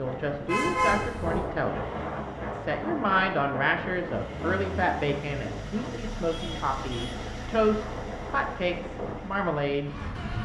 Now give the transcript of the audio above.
You'll just do as Dr. Corny tells you. Set your mind on rashers of curly fat bacon and sweetly smoky coffee, toast, hot cakes, marmalade,